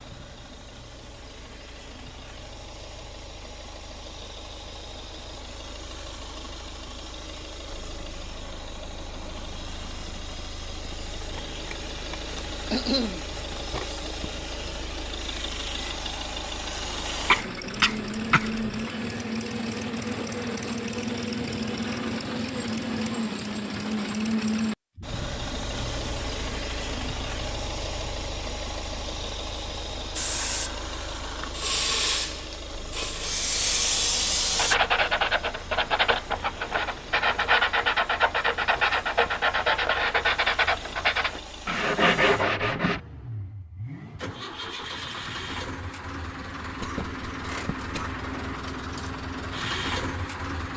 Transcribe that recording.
(no speech)